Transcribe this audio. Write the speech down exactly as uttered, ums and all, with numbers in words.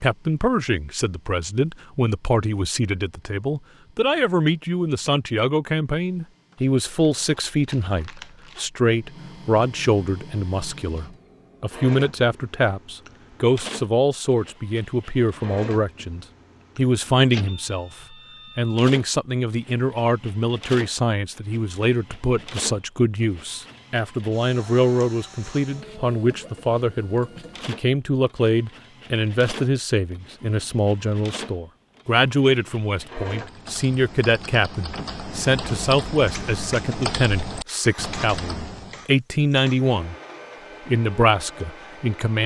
"Captain Pershing," said the President, when the party was seated at the table, "did I ever meet you in the Santiago campaign?" He was full six feet in height, straight, broad-shouldered, and muscular. A few minutes after taps, ghosts of all sorts began to appear from all directions. He was finding himself, and learning something of the inner art of military science that he was later to put to such good use. After the line of railroad was completed, upon which the father had worked, he came to Laclede and invested his savings in a small general store. Graduated from West Point, senior cadet captain, sent to Southwest as second lieutenant, sixth Cavalry. eighteen ninety-one, in Nebraska, in command